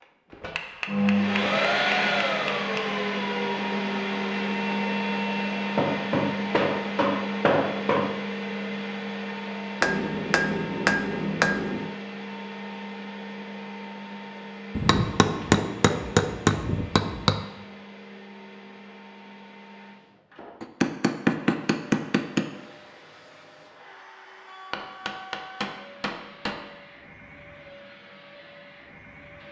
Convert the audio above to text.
(no speech)